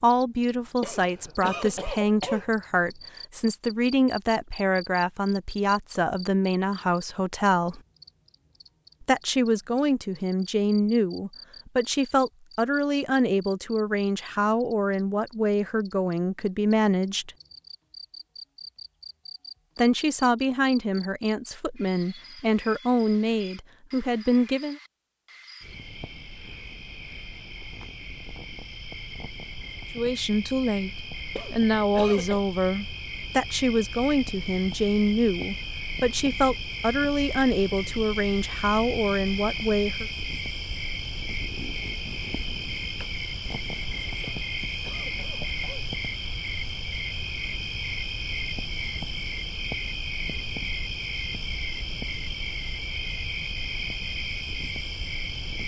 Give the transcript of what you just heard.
All beautiful sights brought this pang to her heart since the reading of that paragraph on the piazza of the Mena House Hotel. That she was going to him Jane knew, but she felt utterly unable to arrange how or in what way her going could be managed. Then she saw behind him her aunt's footman and her own maid, who had been given situation too late, and now all is over. That she was going to him Jane knew, but she felt utterly unable to arrange how or in what way her